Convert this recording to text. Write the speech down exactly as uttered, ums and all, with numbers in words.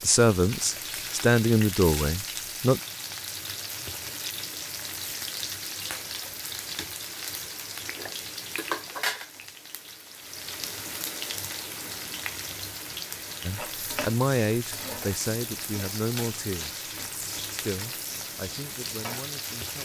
The servants, standing in the doorway, not at my age, they say that we have no more tears. Still, I think that when one is in